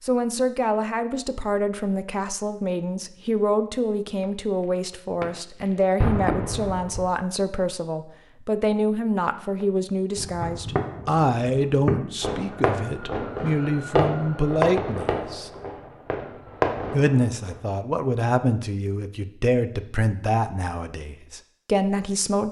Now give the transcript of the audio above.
So when Sir Galahad was departed from the Castle of Maidens, he rode till he came to a waste forest, and there he met with Sir Launcelot and Sir Percival. But they knew him not, for he was new disguised. I don't speak of it merely from politeness. Goodness, I thought, what would happen to you if you dared to print that nowadays? Again that he smote